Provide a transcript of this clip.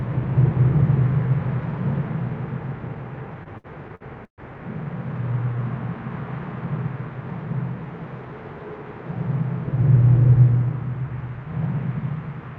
(no speech)